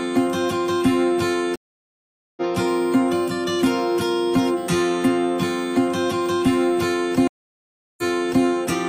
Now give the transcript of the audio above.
(no speech)